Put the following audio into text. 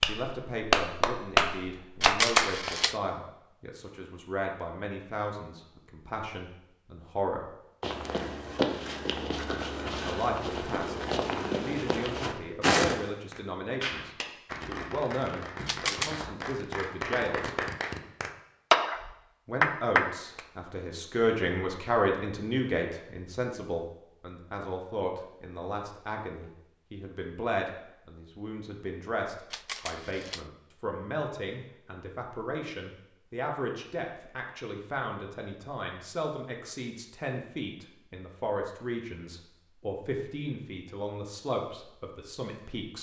He left a paper, written indeed in no graceful style, yet such as was read by many thousands with compassion and horror. A life was passed, immediately unhappy, of all religious denominations. It was well known, a constant visitor of the jails. When Oates, after his scourging, was carried into Newgate insensible, and, as all thought, in the last agony, he had been bled, and his wounds had been dressed, by Bateman. From melting and evaporation, the average depth actually found at any time seldom exceeds 10 feet in the forest regions, or 15 feet along the slopes of the summit peaks.